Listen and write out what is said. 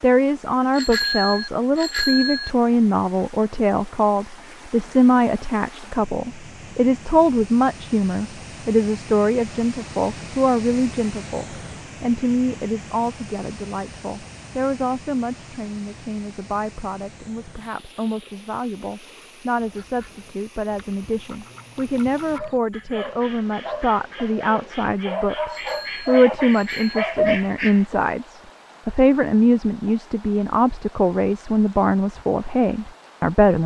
There is on our bookshelves a little pre-Victorian novel or tale called The Semi-Attached Couple. It is told with much humor. It is a story of gentlefolk who are really gentlefolk, and to me it is altogether delightful. There was also much training that came as a byproduct and was perhaps almost as valuable, not as a substitute but as an addition. We could never afford to take overmuch thought for the outsides of books. We were too much interested in their insides. A favorite amusement used to be an obstacle race when the barn was full of hay. Our better